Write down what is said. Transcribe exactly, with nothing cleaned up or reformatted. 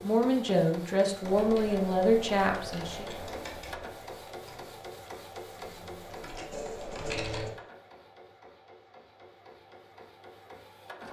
Mormon Joe, dressed warmly in leather chaps and shoes.